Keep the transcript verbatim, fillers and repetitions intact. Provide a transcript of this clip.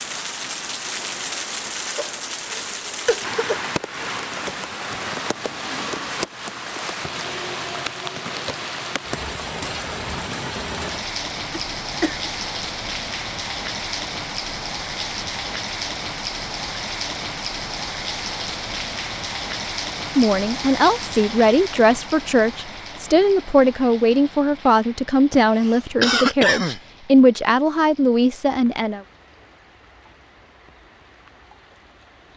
Morning, and Elsie, ready, dressed for church, stood in the portico waiting for her father to come down and lift her into the carriage, in which Adelheid, Louisa, and Enna